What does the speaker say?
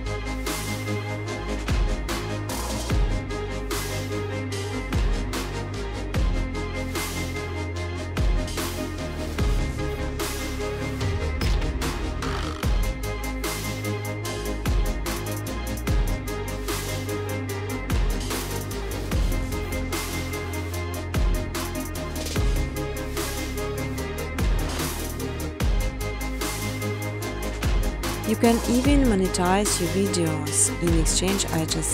You can even monetize your videos. In exchange, I just